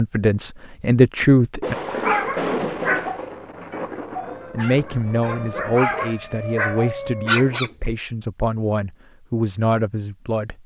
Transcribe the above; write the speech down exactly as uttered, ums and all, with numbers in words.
confidence in the truth and make him know in his old age that he has wasted years of patience upon one who was not of his blood.